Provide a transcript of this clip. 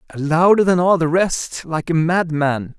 louder than all the rest, like a madman.